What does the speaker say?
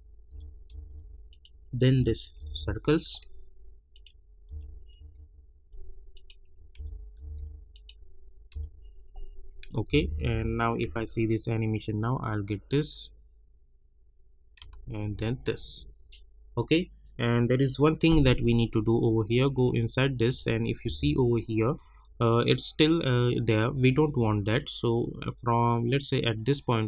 then this circles, okay. And now if I see this animation now, I'll get this and then this, okay. And there is one thing that we need to do over here. Go inside this, and if you see over here, it's still there. We don't want that. So from, let's say at this point